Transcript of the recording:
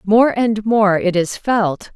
More and more it is felt